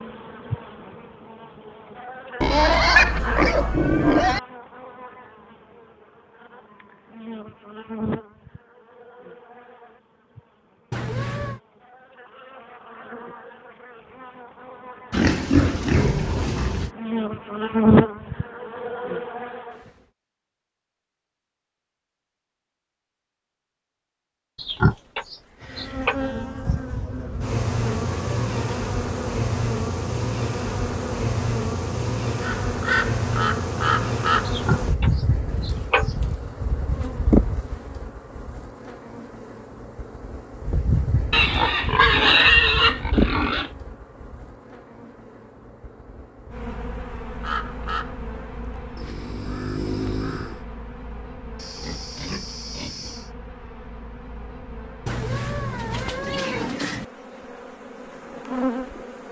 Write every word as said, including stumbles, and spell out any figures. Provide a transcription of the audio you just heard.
(no speech)